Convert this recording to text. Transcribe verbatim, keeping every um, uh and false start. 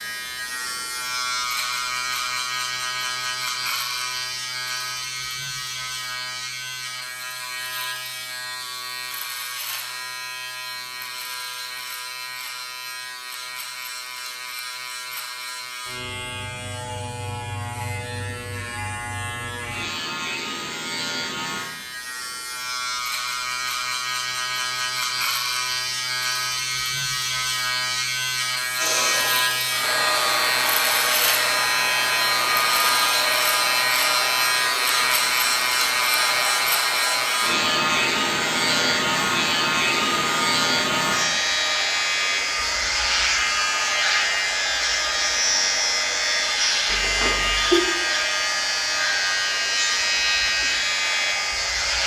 (no speech)